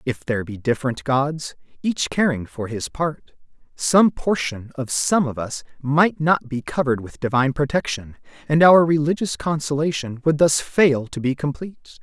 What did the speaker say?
If there be different gods, each caring for his part, some portion of some of us might not be covered with divine protection, and our religious consolation would thus fail to be complete.